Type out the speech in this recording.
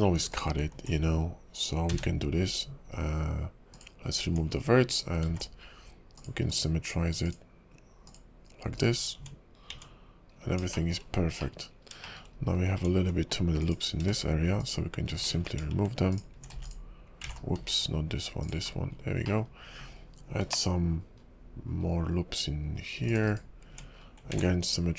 always cut it, you know, so we can do this. Let's remove the verts and we can symmetrize it like this, and everything is perfect. Now we have a little bit too many loops in this area, so we can just simply remove them. Whoops, not this one, this one. There we go. Add some more loops in here. Again, symmetrize